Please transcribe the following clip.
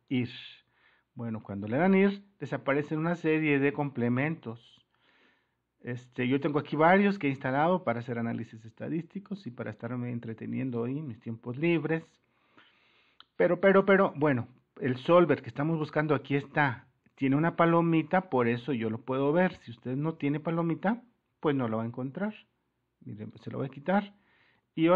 ir. Bueno, cuando le dan ir, desaparecen una serie de complementos. Yo tengo aquí varios que he instalado para hacer análisis estadísticos y para estarme entreteniendo ahí en mis tiempos libres. Pero, bueno, el solver que estamos buscando aquí está. Tiene una palomita, por eso yo lo puedo ver. Si usted no tiene palomita, pues no lo va a encontrar. Miren, se lo voy a quitar. Y